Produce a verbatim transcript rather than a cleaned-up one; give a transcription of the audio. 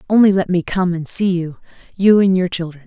Only let me come and see you, you and your children.